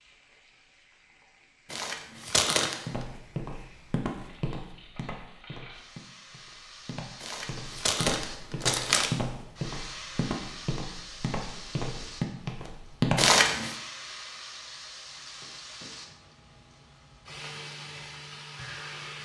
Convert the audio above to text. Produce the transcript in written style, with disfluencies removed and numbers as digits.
(no speech)